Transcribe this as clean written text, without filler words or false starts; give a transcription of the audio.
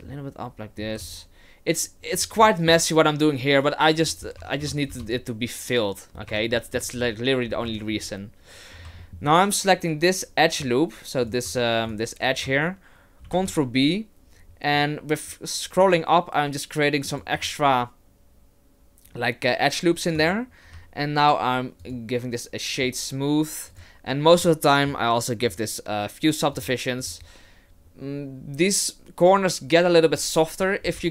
a little bit up like this. It's quite messy what I'm doing here, but I just need it to be filled. Okay, that's like literally the only reason. Now I'm selecting this edge loop, so this edge here, Ctrl B, and with scrolling up, I'm just creating some extra like edge loops in there. And now I'm giving this a shade smooth, and most of the time I also give this a few subdivisions. These corners get a little bit softer if you